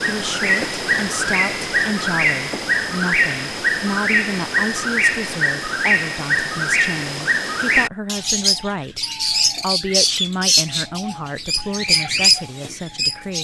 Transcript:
He was short and stout and jolly. Nothing, not even the iciest reserve, ever daunted Miss Channing. She thought her husband was right, albeit she might in her own heart deplore the necessity of such a decree.